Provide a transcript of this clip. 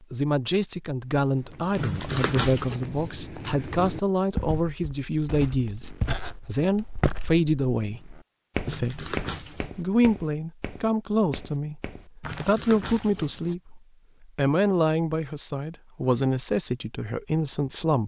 The majestic and gallant idol at the back of the box had cast a light over his diffused ideas, then faded away. He said, "Gwynplaine, come close to me. That will put me to sleep." A man lying by her side was a necessity to her innocent slumber.